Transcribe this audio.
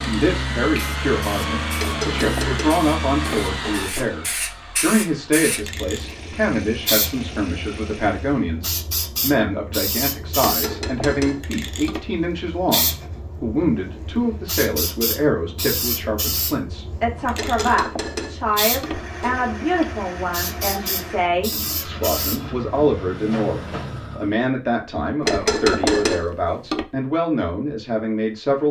this very secure harbor, the ships were drawn up on shore for repair. During his stay at this place, Cavendish had some skirmishes with the Patagonians, men of gigantic size and having feet 18 inches long, who wounded 2 of the sailors with arrows tipped with sharpened flints. It's a cravat, child, and a beautiful one, as you say. Squadron was Oliver de Noort, a man at that time about 30 or thereabouts, and well known as having made several